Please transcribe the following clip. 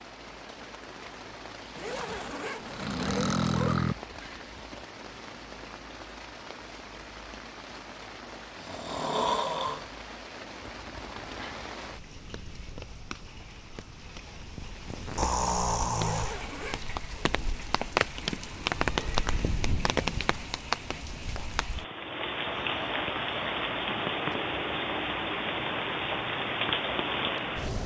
(no speech)